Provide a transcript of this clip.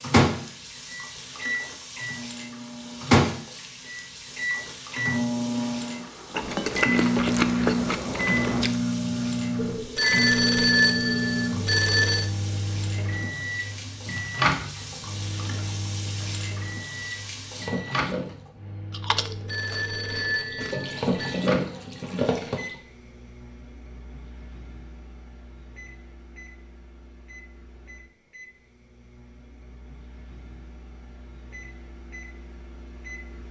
(no speech)